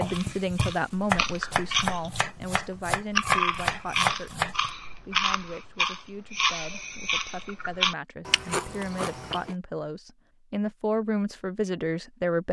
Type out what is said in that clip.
had been sitting till that moment was too small, and was divided in two by cotton curtains, behind which was a huge bed with a puffy feather mattress and a pyramid of cotton pillows. In the 4 rooms for visitors there were